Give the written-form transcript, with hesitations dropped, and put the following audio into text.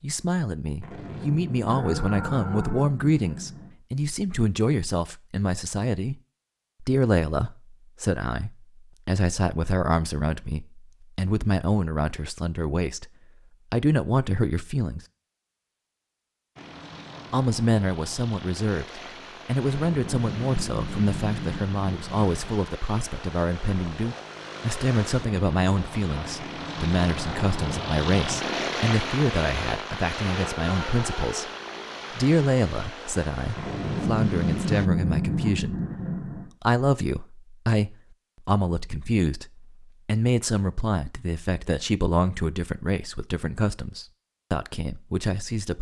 You smile at me. You meet me always when I come with warm greetings, and you seem to enjoy yourself in my society. Dear Layla, said I, as I sat with her arms around me, and with my own around her slender waist, I do not want to hurt your feelings. Alma's manner was somewhat reserved, and it was rendered somewhat more so from the fact that her mind was always full of the prospect of our impending doom. I stammered something about my own feelings, the manners and customs of my race, and the fear that I had of acting against my own principles. Dear Layla, said I, floundering and stammering in my confusion, I love you. Alma looked confused, and made some reply to the effect that she belonged to a different race with different customs. Thought came, which I seized upon.